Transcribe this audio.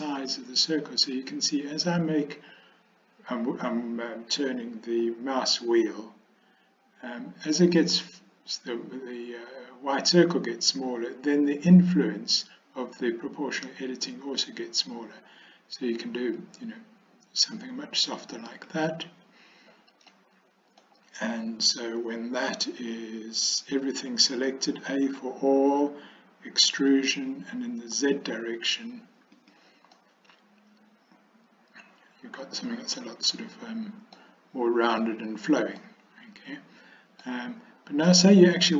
sides of the circle. So you can see as I make, I'm turning the mouse wheel, as it gets, the white circle gets smaller, then the influence of the proportional editing also gets smaller. So you can do, something much softer like that. And so when that is everything selected, A for all, extrusion, and in the Z direction, you've got something that's a lot sort of more rounded and flowing. Okay. But now say you actually